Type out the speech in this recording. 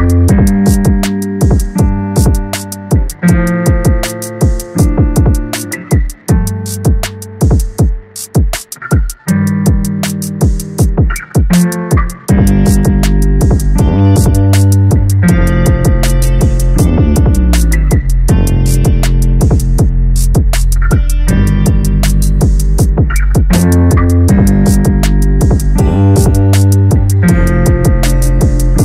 (no speech)